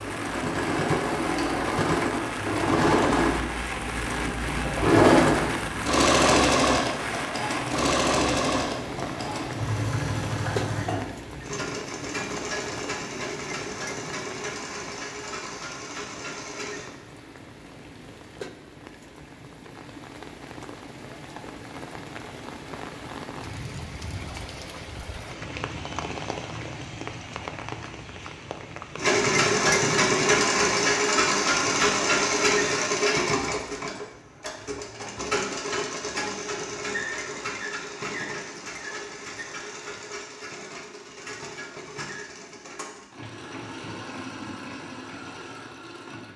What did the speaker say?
(no speech)